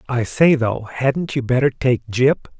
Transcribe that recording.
I say though, hadn't you better take Jip?